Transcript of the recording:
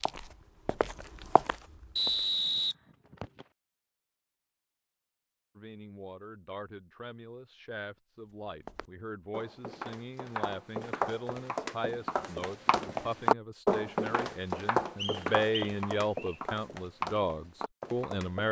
Intervening water darted tremulous shafts of light. We heard voices singing and laughing, a fiddle in its highest notes, the puffing of a stationary engine, and the bay and yelp of countless dogs. And American